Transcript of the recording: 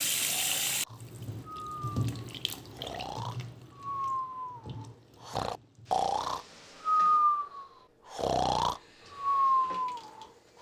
(no speech)